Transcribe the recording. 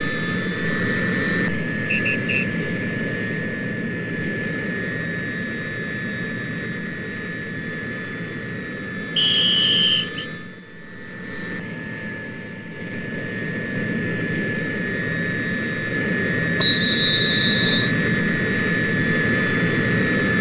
(no speech)